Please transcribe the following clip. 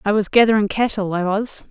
I was gathering cattle, I was.